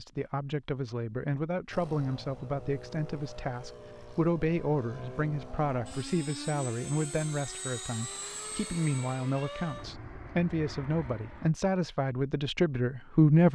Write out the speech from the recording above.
the object of his labor, and without troubling himself about the extent of his task, would obey orders, bring his product, receive his salary, and would then rest for a time, keeping meanwhile no accounts, envious of nobody, and satisfied with the distributor, who never